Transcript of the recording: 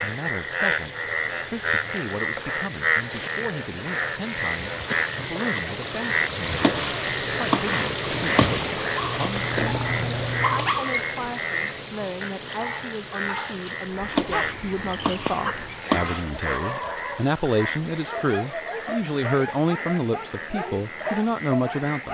In a matter of seconds, Chris could see what it was becoming, and before he could wink 10 times, the balloon was a basket. Quite big. He was quietly, knowing that as he was on the feed and not yet, he would not go far. Aberdeen Terrier, an appellation, it is true, usually heard only from the lips of people who do not know much about them.